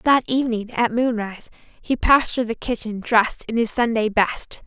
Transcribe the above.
That evening, at moonrise, he passed through the kitchen dressed in his Sunday best.